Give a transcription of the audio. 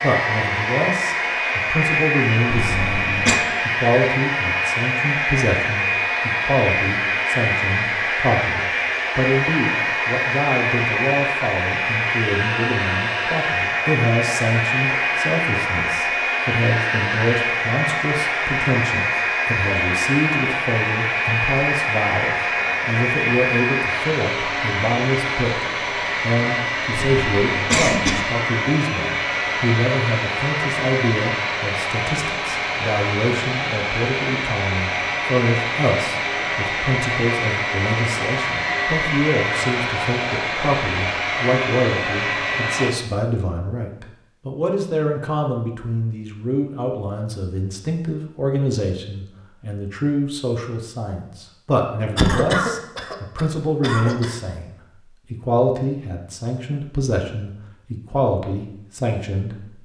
Nevertheless, the principle remained the same: equality of sanctioned possession, equality sanctioned property. But indeed, what God did the law follow in creating the domain of property? It has sanctioned selfishness. It has endorsed monstrous pretensions. It has received with favor impious vows, as if it were able to fill up a bottomless pit, and to satiate lust after these men, who never had the faintest idea of statistics, valuation, or political economy, furnish us with principles of legislation. Pierre seems to think that property, like royalty, exists by divine right. But what is there in common between these rude outlines of instinctive organization and the true social science? But nevertheless, the principle remained the same. Equality had sanctioned possession, equality sanctioned